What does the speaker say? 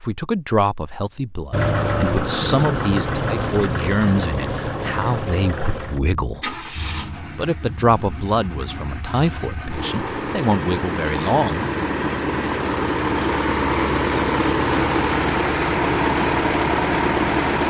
If we took a drop of healthy blood and put some of these typhoid germs in it, how they would wiggle. But if the drop of blood was from a typhoid patient, they won't wiggle very long.